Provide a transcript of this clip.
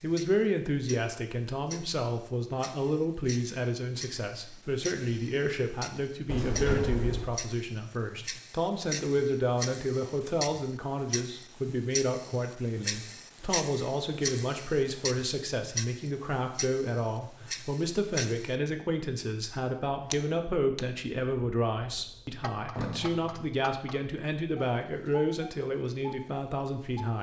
He was very enthusiastic and Tom himself was not a little pleased at his own success, for certainly the airship had looked to be a very dubious proposition at first. Tom sent the WHIZZER down until the hotels and cottages could be made out quite plainly. Tom was also given much praise for his success in making the craft go at all, for Mr. Fenwick and his acquaintances had about given up hope that she ever would rise high, and soon after the gas began to empty the bag it rose until it was nearly 5,000 feet high.